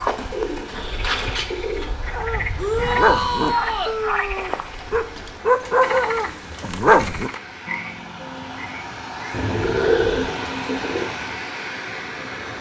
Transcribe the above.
(no speech)